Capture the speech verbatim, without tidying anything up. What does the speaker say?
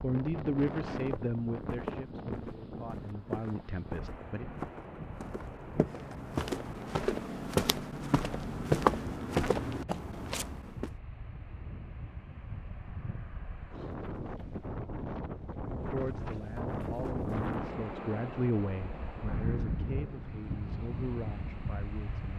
For indeed the river saved them with their ships when they were caught in a violent tempest, but it towards the land, all along it slopes gradually away, where there is a cave of Hades overarched by woods.